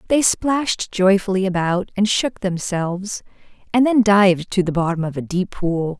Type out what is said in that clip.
They splashed joyfully about and shook themselves, and then dived to the bottom of a deep pool,